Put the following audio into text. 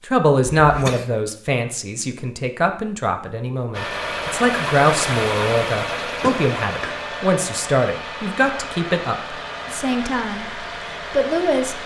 Trouble is not one of those fancies you can take up and drop at any moment. It's like a grouse moor or like a opium habit. Once you start it, you've got to keep it up. At the same time. But Louis,